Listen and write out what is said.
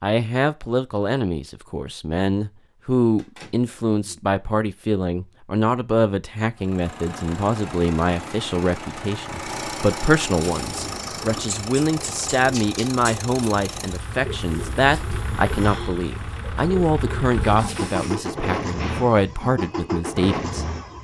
I have political enemies, of course, men who, influenced by party feeling, are not above attacking methods and possibly my official reputation, but personal ones. Wretches willing to stab me in my home life and affections, that I cannot believe. I knew all the current gossip about Mrs. Packard before I had parted with Miss Davies.